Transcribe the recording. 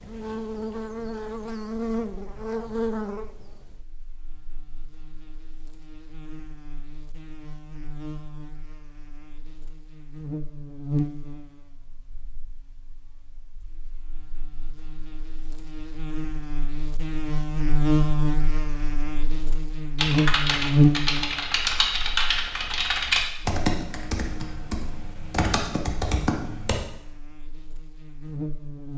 (no speech)